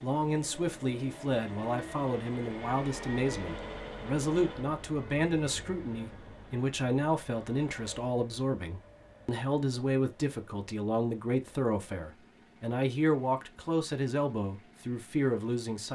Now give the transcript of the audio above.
Long and swiftly he fled, while I followed him in the wildest amazement, resolute not to abandon a scrutiny in which I now felt an interest all-absorbing, and held his way with difficulty along the great thoroughfare, and I here walked close at his elbow through fear of losing sight.